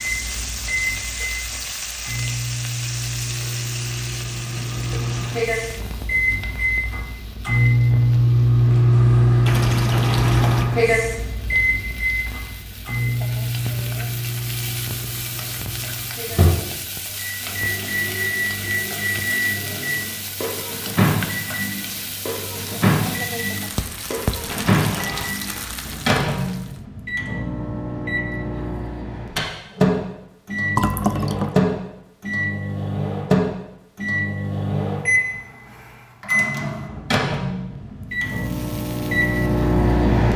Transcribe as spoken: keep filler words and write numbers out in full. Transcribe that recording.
Bigger. Bigger.